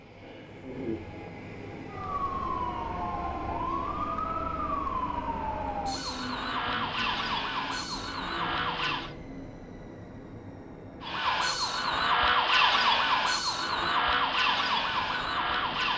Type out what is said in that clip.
Mhm.